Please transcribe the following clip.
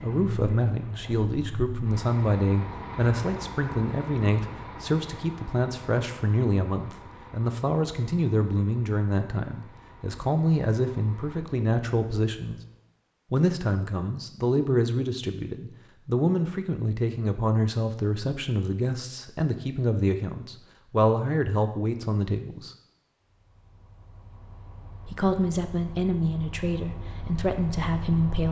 A roof of matting shields each group from the sun by day, and a slight sprinkling every night serves to keep the plants fresh for nearly a month, and the flowers continue their blooming during that time, as calmly as if in perfectly natural positions. When this time comes, the labor is redistributed, the woman frequently taking upon herself the reception of the guests and the keeping of the accounts, while a hired help waits on the tables. He called Mazeppa an enemy and a traitor, and threatened to have him impaled.